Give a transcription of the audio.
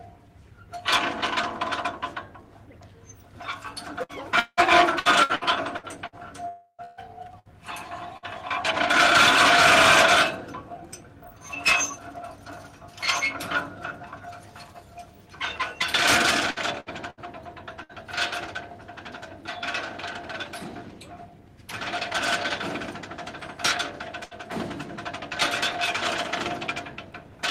(no speech)